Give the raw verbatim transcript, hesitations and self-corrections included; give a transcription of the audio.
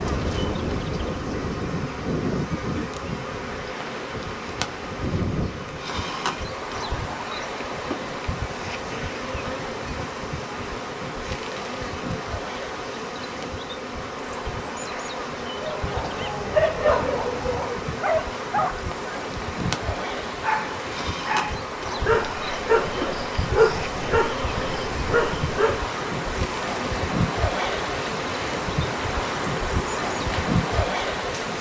(no speech)